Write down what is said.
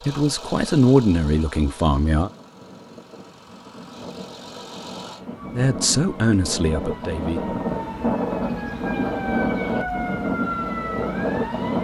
It was quite an ordinary-looking farmyard. Stared so earnestly up at Davy.